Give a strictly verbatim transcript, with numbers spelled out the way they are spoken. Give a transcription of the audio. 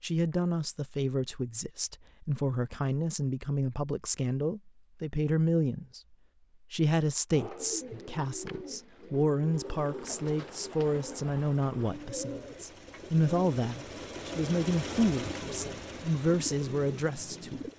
She had done us the favor to exist, and for her kindness in becoming a public scandal, they paid her millions. She had estates and castles, warrens, parks, lakes, forests, and I know not what besides. And with all that, she was making a fool of herself, and verses were addressed to her.